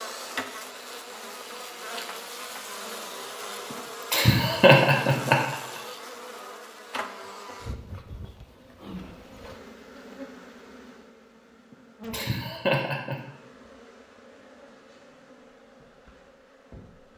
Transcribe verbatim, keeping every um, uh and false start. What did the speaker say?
(no speech)